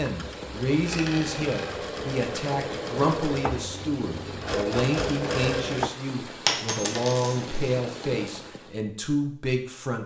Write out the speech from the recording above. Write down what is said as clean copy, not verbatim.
Raising his head, he attacked grumpily the steward, a lanky, anxious youth with a long, pale face and two big front